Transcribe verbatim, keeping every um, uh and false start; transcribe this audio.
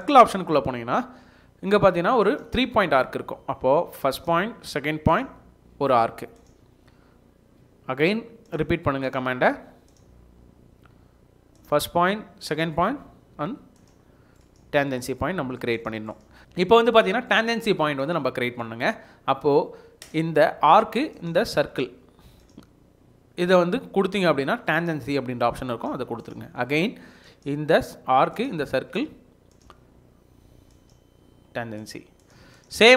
Circle ஆப்ஷனுக்குள்ளே போனீங்கன்னா இங்கே பார்த்தீங்கன்னா ஒரு த்ரீ பாயிண்ட் ஆர்க் இருக்கும். அப்போது ஃபஸ்ட் பாயிண்ட், செகண்ட் பாயிண்ட், ஒரு ஆர்க்கு. அகைன் ரிப்பீட் பண்ணுங்கள் கமாண்டை. First point, second point and tangency point நம்மளுக்கு க்ரியேட் பண்ணிடணும். இப்போ வந்து பார்த்தீங்கன்னா டேஞ்சன்சி பாயிண்ட் வந்து நம்ம க்ரியேட் பண்ணுங்க. அப்போது இந்த ஆர்க்கு, இந்த சர்க்கிள் இதை வந்து கொடுத்தீங்க அப்படின்னா டேஞ்சன்சி அப்படின்ற ஆப்ஷன் இருக்கும், அதை கொடுத்துருங்க. அகெயின் இந்த ஆர்க்கு, இந்த சர்க்கிள், டேஞ்சன்சி. சேம்